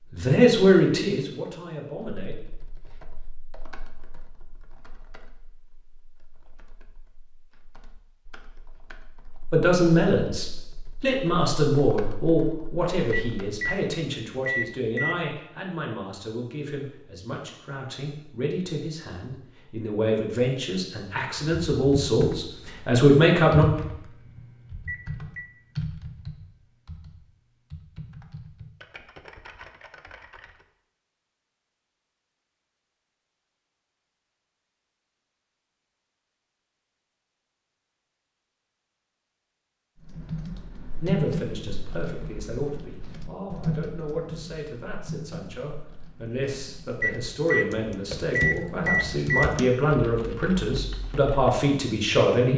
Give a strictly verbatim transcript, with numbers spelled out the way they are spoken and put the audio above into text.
There's where it is, what I abominate. A dozen melons. Let Master Morn, or whatever he is, pay attention to what he is doing, and I and my master will give him as much grouting ready to his hand, in the way of adventures and accidents of all sorts, as would make up not... Never finished as perfectly as they ought to be. Oh, I don't know what to say to that, said Sancho, unless that the historian made a mistake, or perhaps it might be a blunder of the printers. Put up our feet to be shod, and